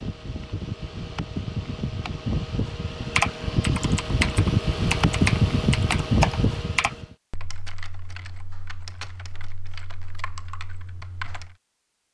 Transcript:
(no speech)